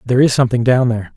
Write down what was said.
There is something down there.